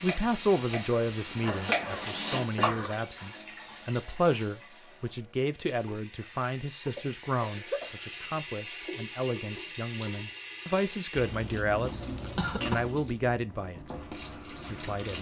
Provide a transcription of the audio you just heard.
We pass over the joy of this meeting after so many years' absence, and the pleasure which it gave to Edward to find his sisters grown such accomplished and elegant young women. "Your advice is good, my dear Alice, and I will be guided by it," replied Edward.